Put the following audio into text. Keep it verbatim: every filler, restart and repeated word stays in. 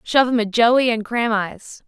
Shove 'em at Joey and Cram Eyes.